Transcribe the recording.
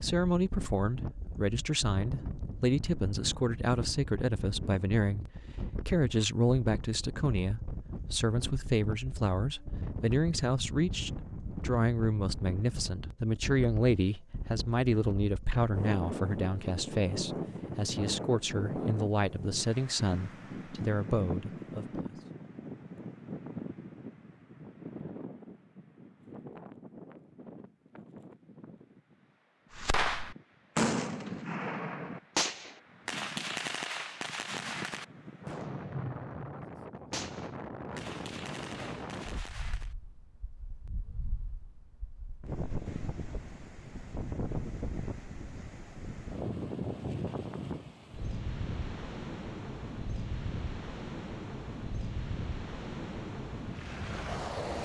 Ceremony performed, register signed, Lady Tippins escorted out of sacred edifice by Veneering, carriages rolling back to Staconia, servants with favours and flowers, Veneering's house reached, drawing room most magnificent. The mature young lady has mighty little need of powder now for her downcast face, as he escorts her in the light of the setting sun to their abode of bliss.